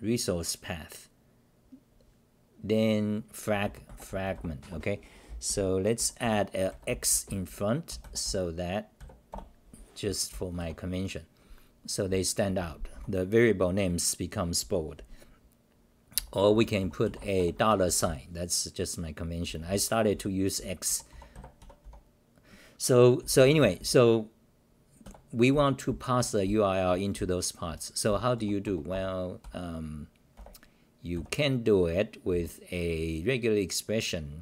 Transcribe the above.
resource path, then fragment. Okay, so let's add a X in front so that just for my convention, so they stand out. The variable names becomes bold. Or we can put a $sign. That's just my convention. I started to use X. So anyway, so we want to pass the URL into those parts. So how do you do? Well, you can do it with a regular expression